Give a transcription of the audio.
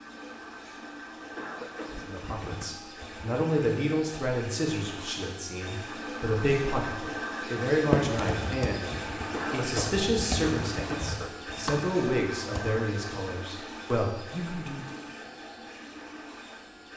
in the pockets. Not only the needles, thread, and scissors which she had seen, but a big pocketbook, a very large knife, and, a suspicious circumstance, several wigs of various colors. "Well, you can do